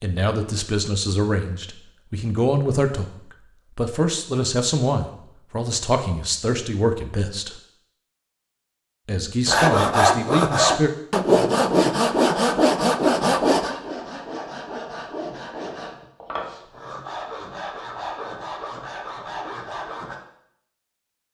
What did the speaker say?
And now that this business is arranged, we can go on with our talk. But first let us have some wine, for all this talking is thirsty work at best. As Gisela was the leading spirit...